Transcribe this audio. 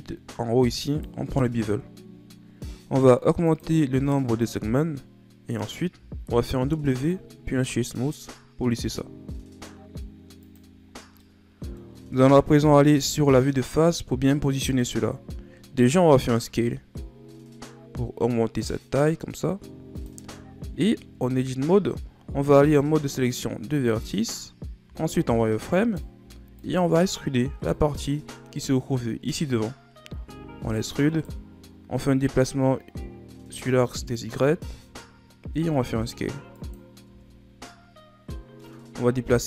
en haut ici, on prend le bevel. On va augmenter le nombre de segments et ensuite on va faire un W puis un Shade Smooth pour lisser ça. Nous allons à présent aller sur la vue de face pour bien positionner cela. Déjà on va faire un scale pour augmenter sa taille comme ça. Et en edit mode, on va aller en mode de sélection de vertices. Ensuite en wireframe et on va extruder la partie qui se trouve ici devant. On l'extrude, on fait un déplacement sur l'axe des Y et on va faire un scale. On va déplacer